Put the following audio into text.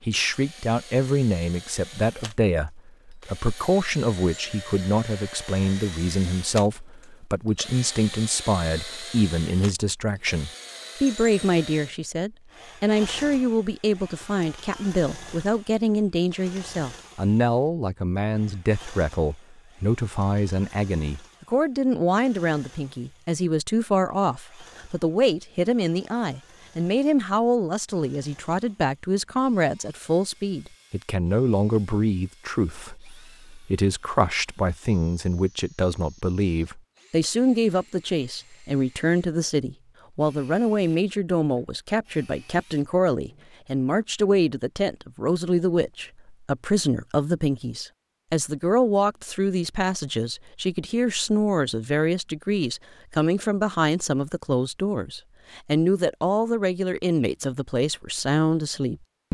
he shrieked out every name except that of Dea, a precaution of which he could not have explained the reason himself, but which instinct inspired even in his distraction. "Be brave, my dear," she said, "and I'm sure you will be able to find Cap'n Bill without getting in danger yourself." A knell, like a man's death rattle, notifies an agony. The cord didn't wind around the Pinky, as he was too far off, but the weight hit him in the eye, and made him howl lustily as he trotted back to his comrades at full speed. It can no longer breathe truth. It is crushed by things in which it does not believe. They soon gave up the chase and returned to the city, while the runaway major domo was captured by Captain Coralie and marched away to the tent of Rosalie the Witch, a prisoner of the Pinkies. As the girl walked through these passages, she could hear snores of various degrees coming from behind some of the closed doors, and knew that all the regular inmates of the place were sound asleep.